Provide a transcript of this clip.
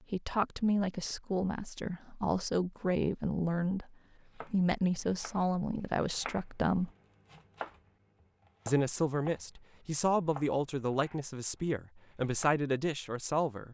He talked to me like a schoolmaster, all so grave and learned. He met me so solemnly that I was struck dumb. In a silver mist, he saw above the altar the likeness of a spear, and beside it a dish or salver,